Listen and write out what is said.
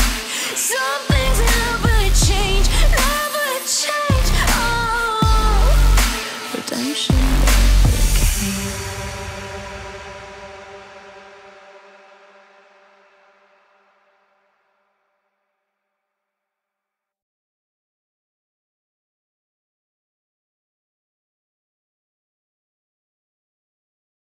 Some things never change, never change. Oh, redemption never came.